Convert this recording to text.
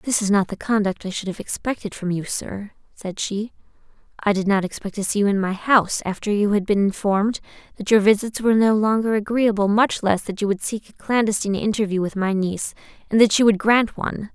"This is not the conduct I should have expected from you, sir," said she. "I did not expect to see you in my house after you had been informed that your visits were no longer agreeable, much less that you would seek a clandestine interview with my niece, and that you would grant one.